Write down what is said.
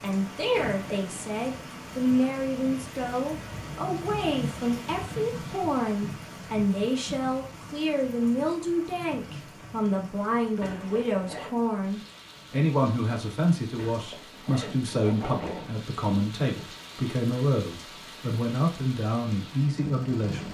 And there, they said, the merry winds go, away from every horn, and they shall clear the mildew dank from the blind old widow's corn. Anyone who has a fancy to wash must do so in public at the common table, became a row, and went up and down in easy undulation.